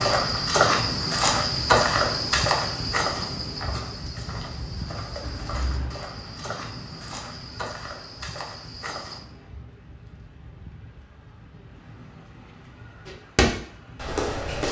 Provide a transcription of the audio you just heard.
(no speech)